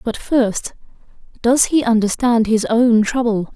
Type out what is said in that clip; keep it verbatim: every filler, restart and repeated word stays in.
But first, does he understand his own trouble?